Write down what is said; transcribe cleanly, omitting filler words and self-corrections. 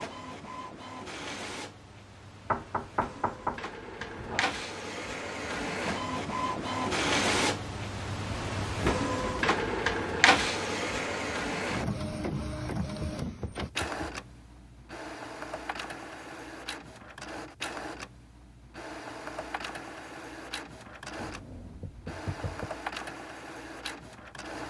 (no speech)